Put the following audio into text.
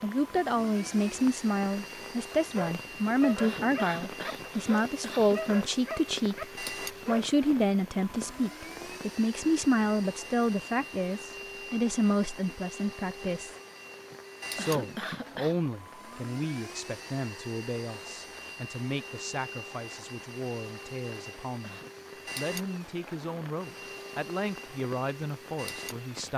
A group that always makes me smile is this one, Marmaduke Argyle. His mouth is full from cheek to cheek. Why should he then attempt to speak? It makes me smile, but still the fact is, it is a most unpleasant practice. So, only can we expect them to obey us, and to make the sacrifices which war entails upon them. Let him take his own road. At length he arrived in a forest where he stopped.